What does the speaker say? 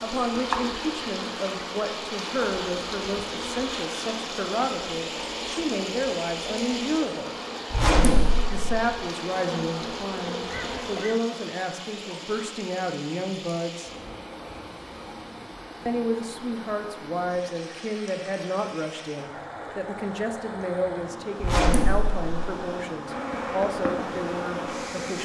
upon which impeachment of what to her was her most essential sex prerogative, she made their lives unendurable. The sap was rising in decline. The willows and aspens were bursting out in young buds. Many were the sweethearts, wives, and kin that had not rushed in, that the congested mail was taking on alpine proportions. Also, there were officials